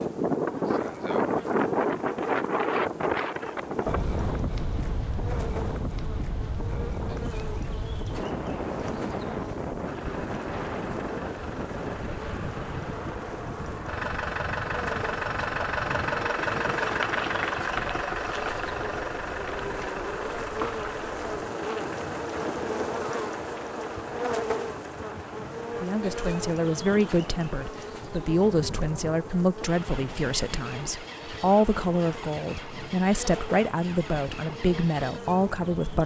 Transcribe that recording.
The youngest twin sailor was very good-tempered, but the oldest twin sailor can look dreadfully fierce at times, all the color of gold, and I stepped right out of the boat on a big meadow all covered with butterflies